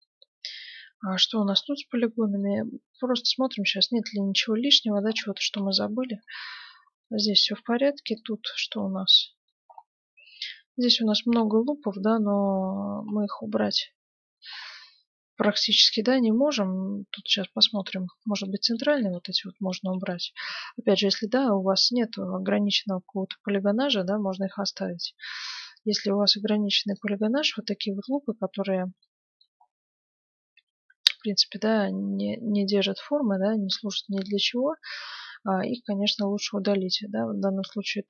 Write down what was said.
Что у нас тут с полигонами? Просто смотрим сейчас, нет ли ничего лишнего, да, чего-то, что мы забыли. Здесь все в порядке. Тут что у нас? Здесь у нас много лупов, да, но мы их убрать практически, да, не можем. Тут сейчас посмотрим. Может быть, центральные вот эти вот можно убрать. Опять же, если, да, у вас нет ограниченного какого-то полигонажа, да, можно их оставить. Если у вас ограниченный полигонаж, вот такие вот лупы, которые, в принципе, да, не держат формы, да, не служат ни для чего, их, конечно, лучше удалить. Да. В данном случае